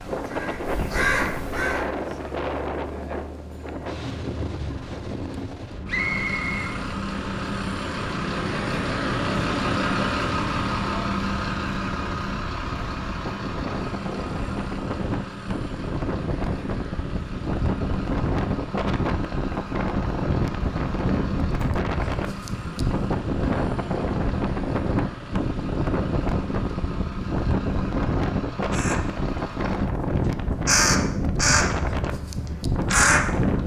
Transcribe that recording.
(no speech)